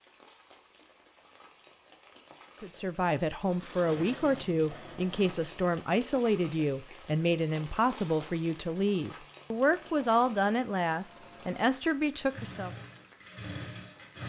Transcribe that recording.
Could survive at home for a week or two in case a storm isolated you and made it impossible for you to leave. The work was all done at last, and Esther betook herself